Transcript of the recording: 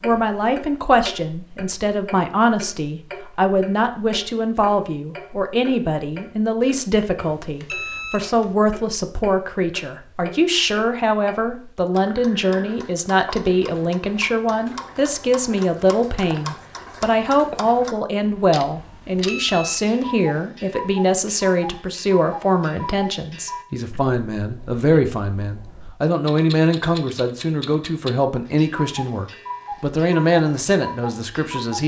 Were my life in question, instead of my honesty, I would not wish to involve you, or anybody, in the least difficulty, for so worthless a poor creature. Are you sure, however, the London journey is not to be a Lincolnshire one? This gives me a little pain, but I hope all will end well, and we shall soon hear if it be necessary to pursue our former intentions. He's a fine man, a very fine man. I don't know any man in Congress I'd sooner go to for help in any Christian work. But there ain't a man in the Senate knows the Scriptures as he